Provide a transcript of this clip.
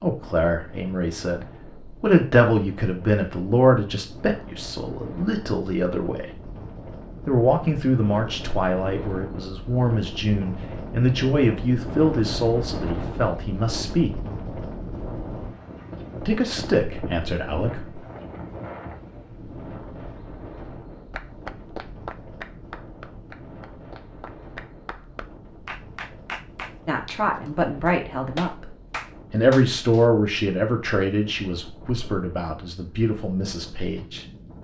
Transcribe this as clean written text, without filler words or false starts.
"Oh, Claire," Amory said, "what a devil you could have been if the Lord had just bent your soul a little the other way." They were walking through the March twilight where it was as warm as June, and the joy of youth filled his soul so that he felt he must speak. "Take a stick," answered Alec. Nat Trot and Button Bright held him up. In every store where she had ever traded, she was whispered about as the beautiful Mrs. Page.